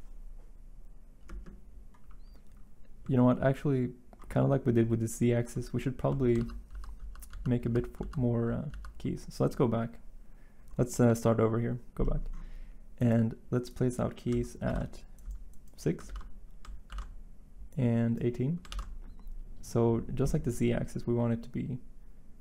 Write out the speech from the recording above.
You know what, actually, kind of like we did with the z-axis, we should probably make a bit more keys. So let's go back. Let's start over here, go back. And let's place out keys at 6 and 18. So just like the z-axis, we want it to be